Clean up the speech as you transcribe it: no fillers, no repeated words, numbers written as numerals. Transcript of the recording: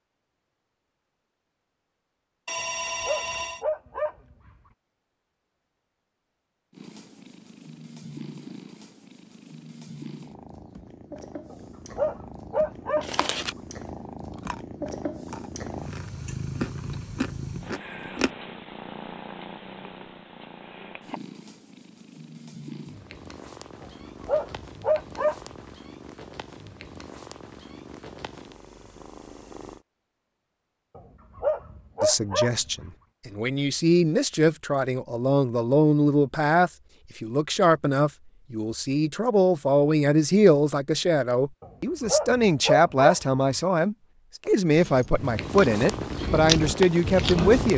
The suggestion. And when you see mischief trotting along the lone little path, if you look sharp enough, you will see Trouble following at his heels like a shadow. He was a stunning chap last time I saw him. Excuse me if I put my foot in it, but I understood you kept him with you.